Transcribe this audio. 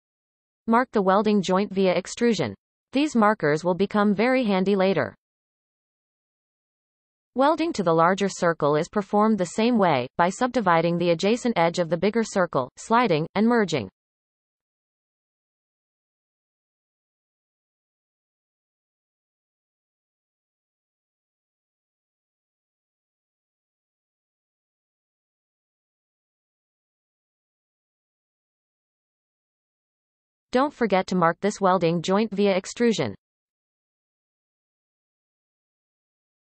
Mark the welding joint via extrusion. These markers will become very handy later. Welding to the larger circle is performed the same way, by subdividing the adjacent edge of the bigger circle, sliding, and merging. Don't forget to mark this welding joint via extrusion.